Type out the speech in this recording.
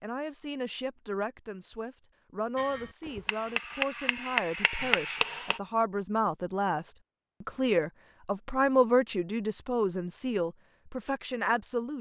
And I have seen a ship direct and swift run o'er the sea throughout its course entire, to perish at the harbour's mouth at last. Clear, of primal virtue do dispose and seal, perfection absolute